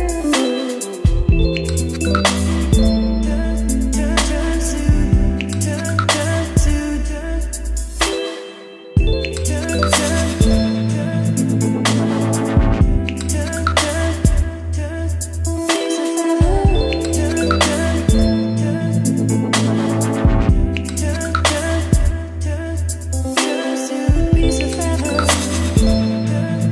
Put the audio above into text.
(no speech)